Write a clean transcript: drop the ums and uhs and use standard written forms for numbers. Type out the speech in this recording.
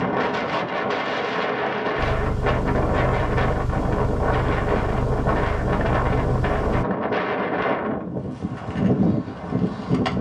(no speech)